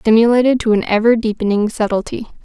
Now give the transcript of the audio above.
stimulated to an ever-deepening subtlety.